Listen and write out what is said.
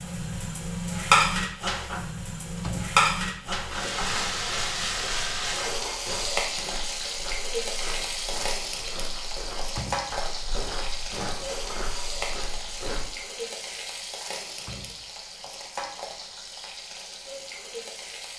(no speech)